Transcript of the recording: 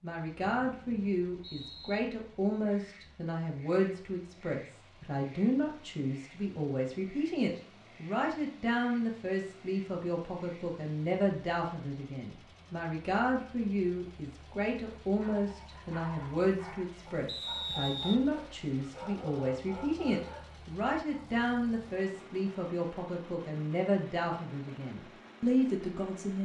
My regard for you is greater almost than I have words to express, but I do not choose to be always repeating it. Write it down in the first leaf of your pocketbook and never doubt of it again. My regard for you is greater almost than I have words to express, but I do not choose to be always repeating it. Write it down in the first leaf of your pocketbook and never doubt of it again. Leave it to God's